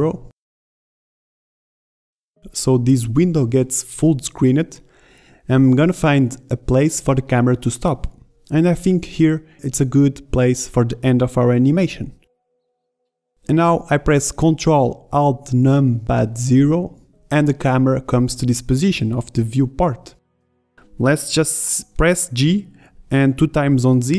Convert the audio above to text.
So this window gets full screened. I'm gonna find a place for the camera to stop. And I think here it's a good place for the end of our animation. And now I press Ctrl Alt Numpad 0 and the camera comes to this position of the viewport. Let's just press G and 2 times on Z